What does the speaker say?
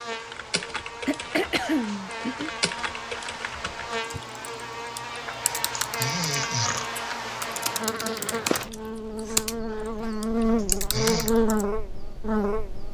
(no speech)